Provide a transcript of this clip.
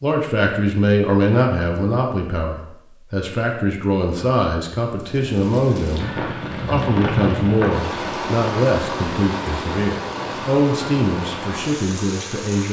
Large factories may or may not have monopoly power. As factories grow in size, competition among them often becomes more, not less, complete and severe. Own steamers for shipping goods to Asia